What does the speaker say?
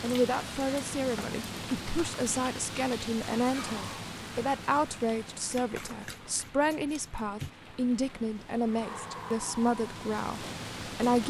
and without further ceremony, he pushed aside the skeleton and entered. But that outraged servitor sprang in his path, indignant and amazed, with a smothered growl. "And I